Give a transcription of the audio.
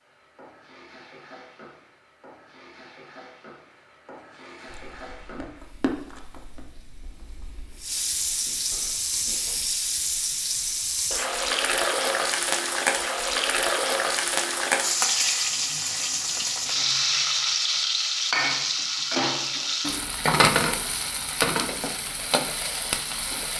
(no speech)